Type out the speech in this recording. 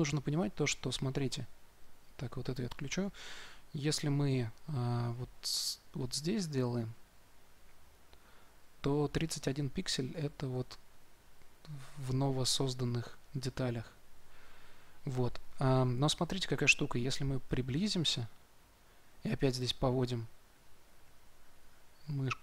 нужно понимать то, что, смотрите, так, вот это я отключу. Если мы вот здесь сделаем, то 31 пиксель это вот в новосозданных деталях. Вот. Но смотрите, какая штука. Если мы приблизимся и опять здесь поводим